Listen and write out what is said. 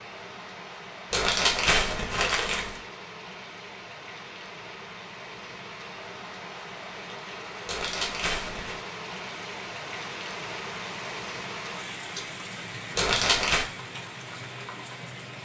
(no speech)